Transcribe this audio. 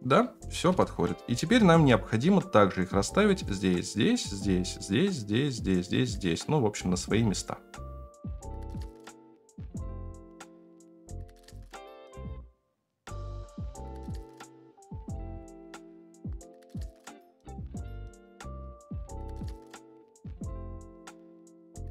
Да, все подходит. И теперь нам необходимо также их расставить здесь, здесь, здесь, здесь, здесь, здесь, здесь, здесь. Ну, в общем, на свои места.